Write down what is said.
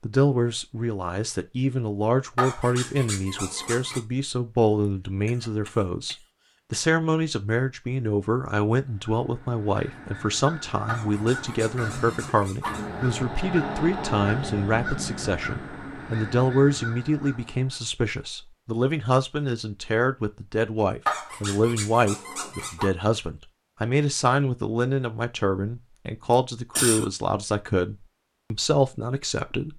The Delawares realized that even a large war party of enemies would scarcely be so bold in the domains of their foes. The ceremonies of marriage being over, I went and dwelt with my wife, and for some time we lived together in perfect harmony. It was repeated 3 times in rapid succession, and the Delawares immediately became suspicious. The living husband is interred with the dead wife, and the living wife with the dead husband. I made a sign with the linen of my turban, and called to the crew as loud as I could, himself not excepted,